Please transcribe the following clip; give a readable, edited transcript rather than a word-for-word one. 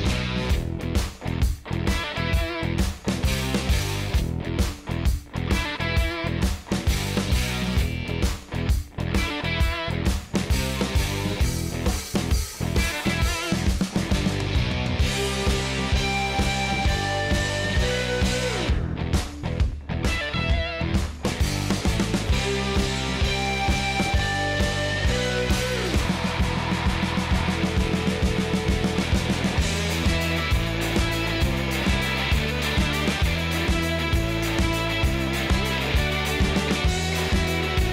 (no speech)